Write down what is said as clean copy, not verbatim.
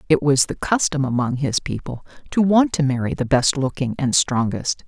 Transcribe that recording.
It was the custom among his people to want to marry the best-looking and strongest.